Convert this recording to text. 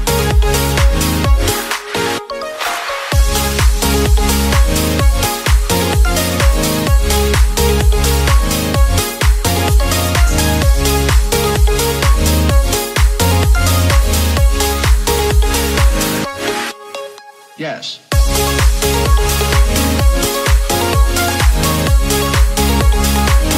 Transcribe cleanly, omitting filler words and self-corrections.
Yes.